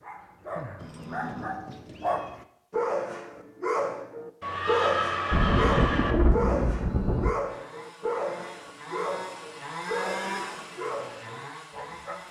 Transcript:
(no speech)